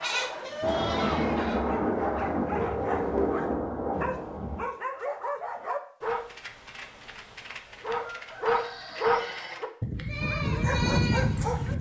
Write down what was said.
(no speech)